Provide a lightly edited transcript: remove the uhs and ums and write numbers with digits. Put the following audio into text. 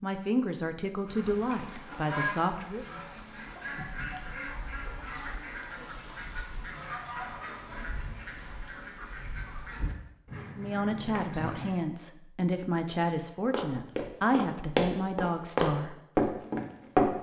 My fingers are tickled to delight by the soft rhythm. Me on a chat about hands, and if my chat is fortunate, I have to thank my dog Star.